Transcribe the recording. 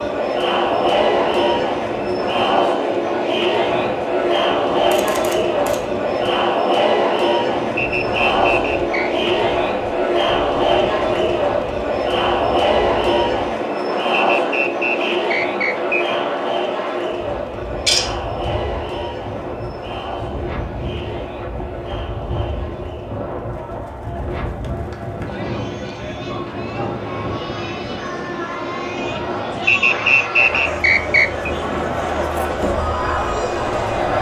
(no speech)